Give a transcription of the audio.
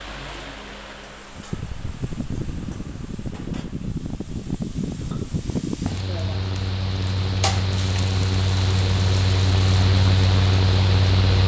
(no speech)